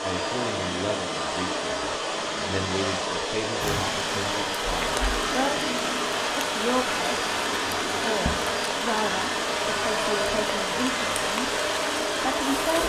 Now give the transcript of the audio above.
on according to the level of these people, and then waited for a favorable opportunity to fire. That's your place, or rather, the place you were taking an interest in. That being said,